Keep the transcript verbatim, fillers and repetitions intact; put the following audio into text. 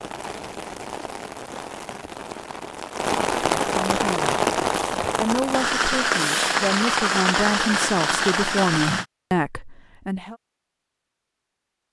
And no less a person than Mister Von Brandt himself stood before me, back, and held